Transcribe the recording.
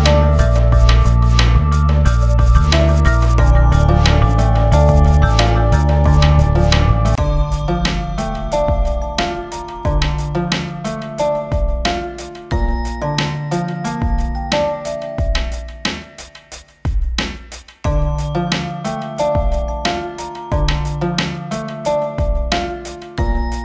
(no speech)